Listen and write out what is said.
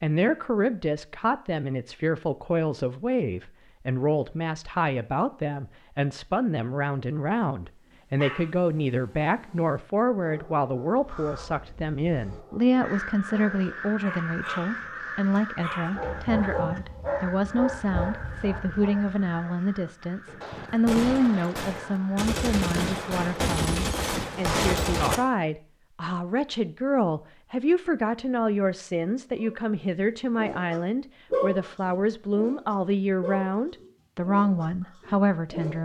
and their Charybdis caught them in its fearful coils of wave, and rolled mast high about them, and spun them round and round, and they could go neither back nor forward while the whirlpool sucked them in. Leah was considerably older than Rachel, and like Edra, tender-eyed. There was no sound save the hooting of an owl in the distance, and the wailing note of some mournful-minded waterfowl. And Circe cried, "Ah, wretched girl, have you forgotten all your sins that you come hither to my island, where the flowers bloom all the year round?" The wrong one, however tender